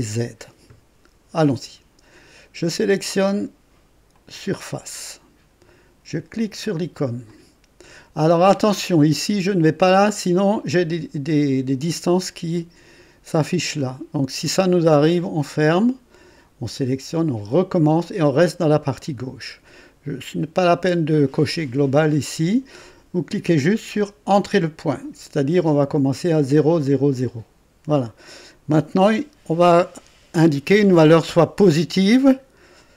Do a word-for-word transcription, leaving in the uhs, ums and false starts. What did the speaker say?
Z. Allons-y. Je sélectionne surface. Je clique sur l'icône. Alors attention, ici je ne vais pas là, sinon j'ai des, des, des distances qui s'affichent là. Donc si ça nous arrive, on ferme, on sélectionne, on recommence et on reste dans la partie gauche. Je, ce n'est pas la peine de cocher global ici. Vous cliquez juste sur entrer le point, c'est-à-dire on va commencer à zéro, zéro, zéro. Voilà. Maintenant, on va indiquer une valeur soit positive,